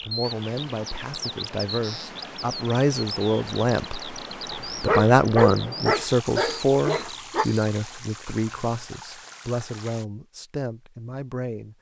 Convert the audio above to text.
Mortal men, by passages diverse, uprises the world's lamp. But by that one which circles four, uniteth with 3 crosses, blessed realm stamped in my brain.